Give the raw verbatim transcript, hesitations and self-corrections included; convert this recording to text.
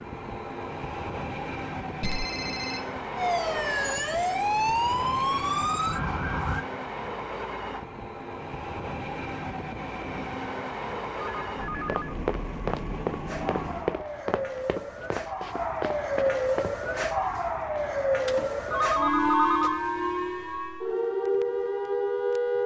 (no speech)